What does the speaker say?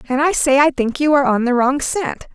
And I say I think you are on the wrong scent.